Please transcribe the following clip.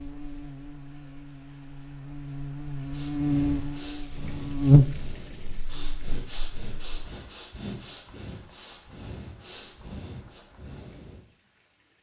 (no speech)